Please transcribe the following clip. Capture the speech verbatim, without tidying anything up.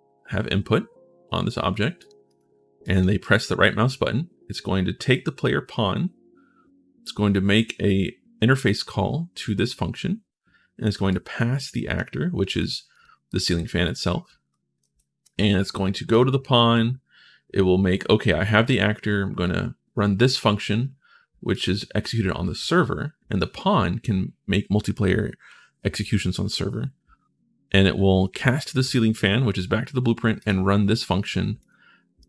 have input on this object and they press the right mouse button, it's going to take the player pawn. It's going to make a interface call to this function, and it's going to pass the actor, which is the ceiling fan itself. And it's going to go to the pawn. It will make, okay, I have the actor. I'm going to run this function, which is executed on the server, and the pawn can make multiplayer executions on the server. And it will cast the ceiling fan, which is back to the blueprint, and run this function